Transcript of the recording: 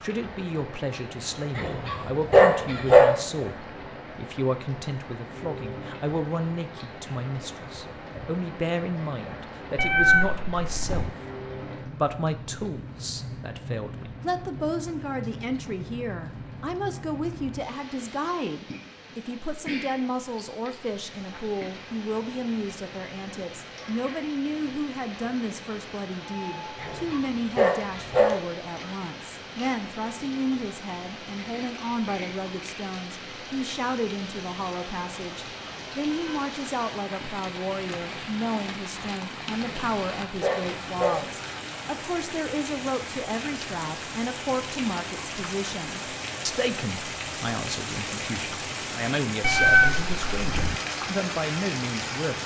Should it be your pleasure to slay me, I will come to you with my sword. If you are content with a flogging, I will run naked to my mistress. Only bear in mind that it was not myself, but my tools that failed me. Let the bosun guard the entry here. I must go with you to act as guide. If you put some dead mussels or fish in a pool, you will be amused at their antics. Nobody knew who had done this first bloody deed. Too many had dashed forward at once. Then, thrusting in his head and holding on by the rugged stones, he shouted into the hollow passage. Then he marches out like a proud warrior, knowing his strength and the power of his great claws. Of course, there is a rope to every trap and a cork to mark its position. Mistaken, I answered in confusion. I am only a servant of a stranger, and am by no means worthy